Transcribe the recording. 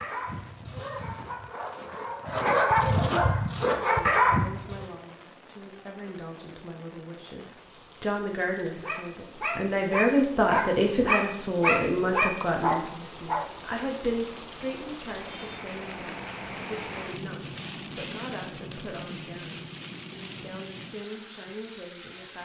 Indulgent to my little wishes. John the gardener fulfilled it, and I verily thought that if it had a soul, it must have gotten into his mouth. I had been straightly charged to stay in the house, which I did not, but not after put on gown. Down the thin, shining place in the